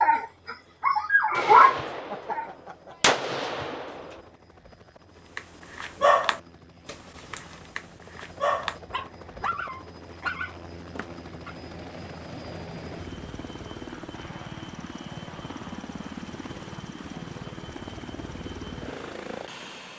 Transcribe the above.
(no speech)